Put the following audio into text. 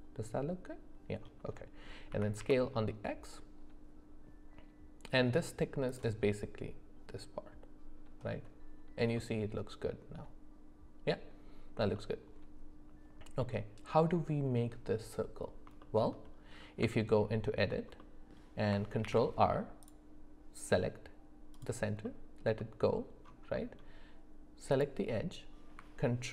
Does that look good? Yeah, okay. And then scale on the X. And this thickness is basically this part, right? And you see it looks good now. Yeah, that looks good. Okay, how do we make this circle? Well, if you go into Edit and Control R, select the center, let it go, right? Select the edge, Control